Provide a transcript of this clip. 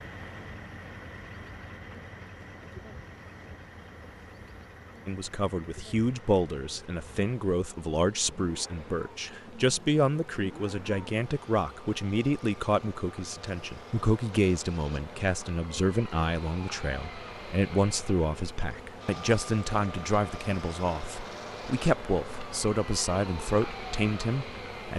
It was covered with huge boulders and a thin growth of large spruce and birch. Just beyond the creek was a gigantic rock, which immediately caught Mukoki's attention. Mukoki gazed a moment, cast an observant eye along the trail, and at once threw off his pack. Just in time to drive the cannibals off. We kept Wolf, sewed up his side and throat, tamed him,